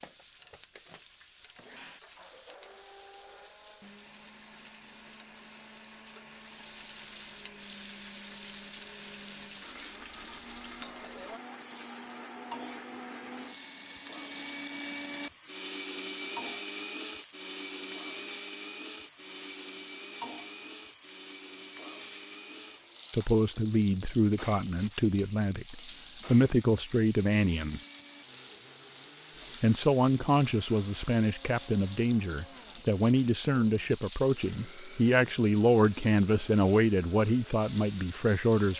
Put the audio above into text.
Supposed to lead through the continent to the Atlantic, the mythical Strait of Anian. And so unconscious was the Spanish captain of danger that when he discerned a ship approaching, he actually lowered canvas and awaited what he thought might be fresh orders